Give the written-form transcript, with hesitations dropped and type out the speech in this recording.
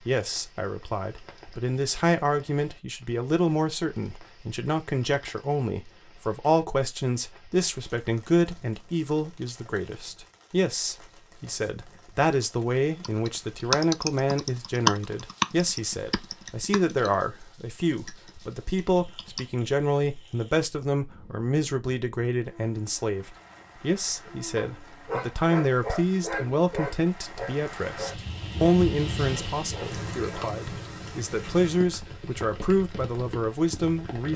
"Yes," I replied, "but in this high argument you should be a little more certain, and should not conjecture only, for of all questions this respecting good and evil is the greatest." "Yes," he said, "that is the way in which the tyrannical man is generated." "Yes," he said, "I see that there are a few, but the people, speaking generally, and the best of them, are miserably degraded and enslaved." "Yes," he said, "at the time they are pleased and well content to be at rest." "The only inference possible," he replied, "is that pleasures which are approved by the lover of wisdom and reason